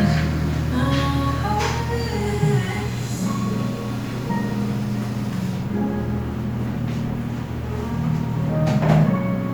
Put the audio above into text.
(no speech)